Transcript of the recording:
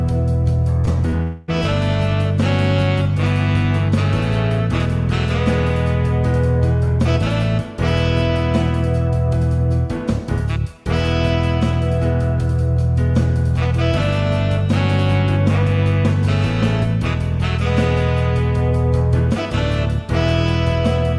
(no speech)